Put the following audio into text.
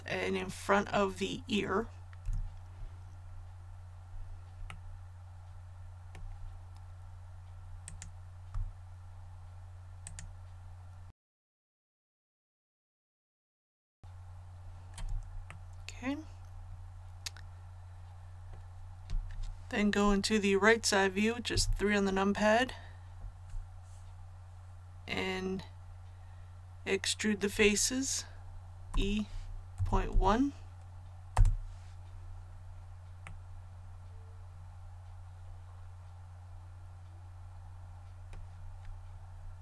and in front of the ear. Okay. Then go into the right side view, just 3 on the numpad, and extrude the faces, E.1.